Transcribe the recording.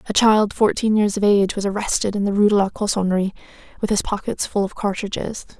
A child 14 years of age was arrested in the Rue de la Cossonnerie with his pockets full of cartridges.